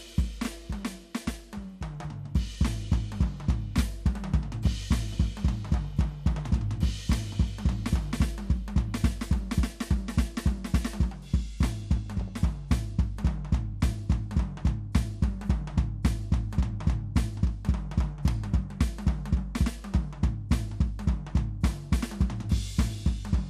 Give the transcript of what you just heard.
(no speech)